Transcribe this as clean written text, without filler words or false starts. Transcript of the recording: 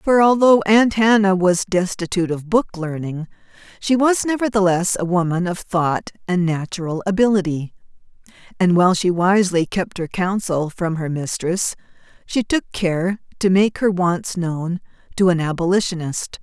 For although Aunt Hannah was destitute of book learning, she was nevertheless a woman of thought and natural ability. And while she wisely kept her counsel from her mistress, she took care to make her wants known to an abolitionist.